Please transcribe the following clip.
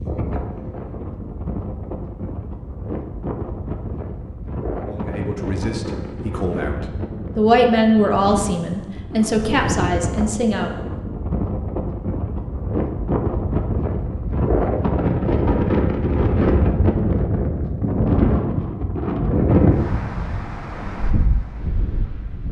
Able to resist, he called out. The white men were all seamen, and so capsize and sing out.